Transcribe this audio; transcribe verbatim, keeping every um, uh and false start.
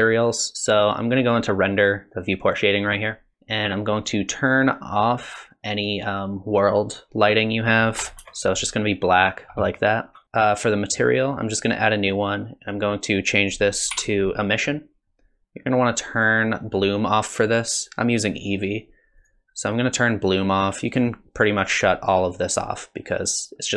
materials. So I'm going to go into render the viewport shading right here, and I'm going to turn off any um, world lighting you have. So it's just going to be black like that. Uh, for the material, I'm just going to add a new one. I'm going to change this to emission. You're going to want to turn bloom off for this. I'm using Eevee. So I'm going to turn bloom off. You can pretty much shut all of this off because it's just